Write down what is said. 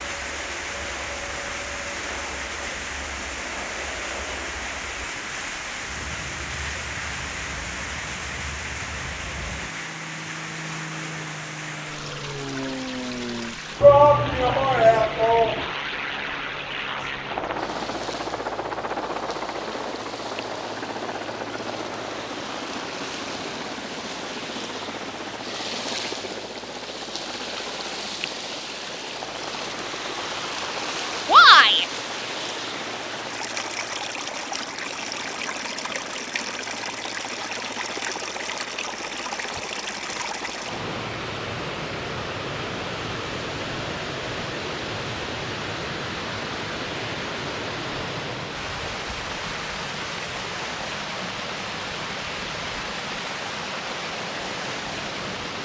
(no speech)